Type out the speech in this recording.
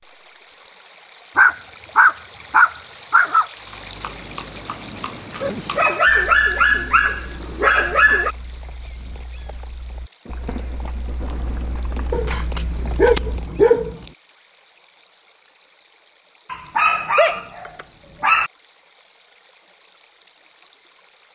(no speech)